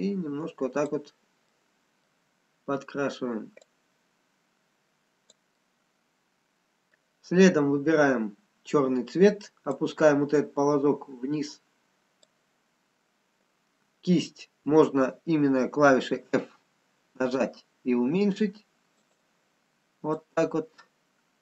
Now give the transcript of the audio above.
И немножко вот так вот подкрашиваем. Следом выбираем черный цвет, опускаем вот этот полозок вниз. Кисть можно именно клавишей F нажать и уменьшить. Вот так вот.